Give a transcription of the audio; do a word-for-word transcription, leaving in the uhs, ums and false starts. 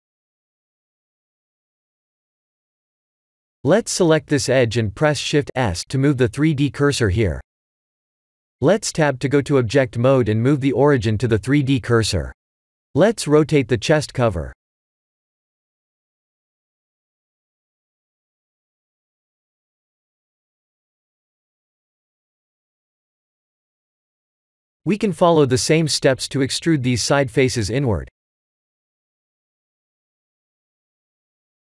Let's select this edge and press Shift S to move the three D cursor here. Let's tab to go to object mode and move the origin to the three D cursor. Let's rotate the chest cover. We can follow the same steps to extrude these side faces inward.